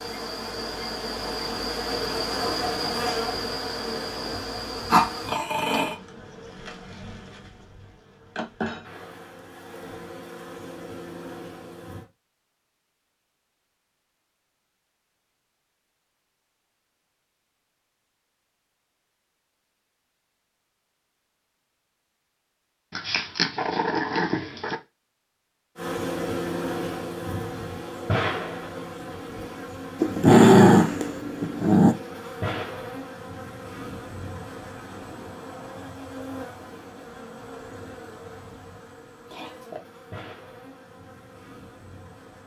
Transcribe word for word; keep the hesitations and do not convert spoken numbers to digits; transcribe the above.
(no speech)